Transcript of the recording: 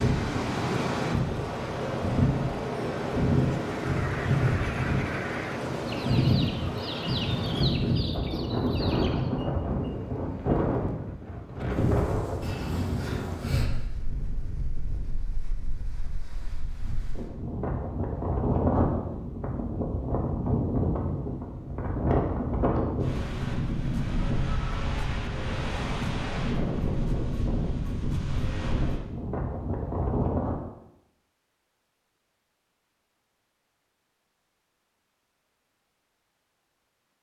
(no speech)